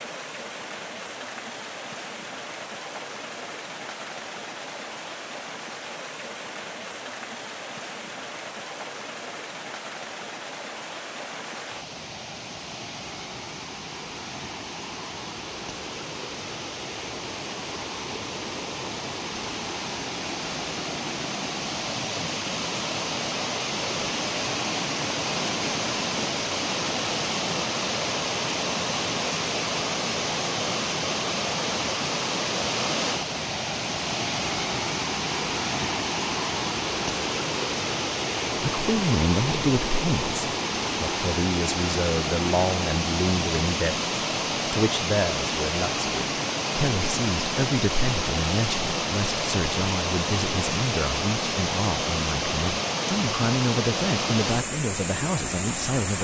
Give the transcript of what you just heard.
Aquarium, they had to do with paints. But for these reserved a long and lingering death, to which theirs were luxury. Terror seized every dependent in the mansion, lest Sir John would visit his anger on each and all in like manner. Some were climbing over the fence from the back windows of the houses on each side of the